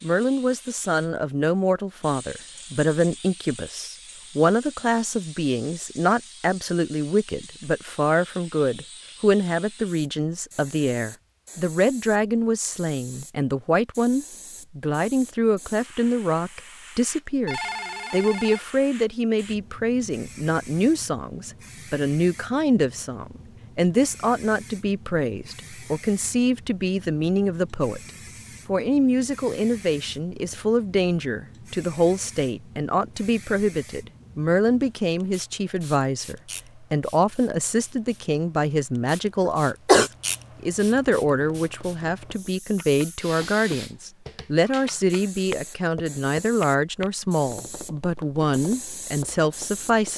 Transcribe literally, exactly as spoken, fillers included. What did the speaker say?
Merlin was the son of no mortal father, but of an incubus, one of a class of beings not absolutely wicked, but far from good, who inhabit the regions of the air. The red dragon was slain, and the white one, gliding through a cleft in the rock, disappeared. They will be afraid that he may be praising not new songs, but a new kind of song, and this ought not to be praised, or conceived to be the meaning of the poet. For any musical innovation is full of danger to the whole state, and ought to be prohibited. Merlin became his chief adviser, and often assisted the king by his magical art. Is another order which will have to be conveyed to our guardians. Let our city be accounted neither large nor small, but one and self-sufficing.